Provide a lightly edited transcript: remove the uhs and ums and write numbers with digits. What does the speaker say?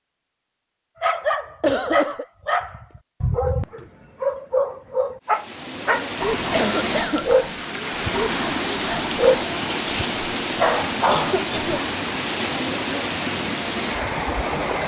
(no speech)